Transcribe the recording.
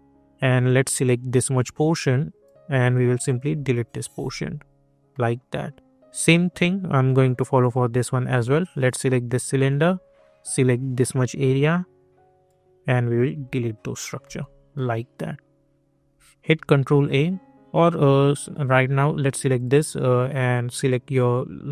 and let's select this much portion, and we will simply delete this portion like that. Same thing I'm going to follow for this one as well. Let's select this cylinder, select this much area, and we will delete those structure like that. Hit Ctrl A, or right now let's select this and select your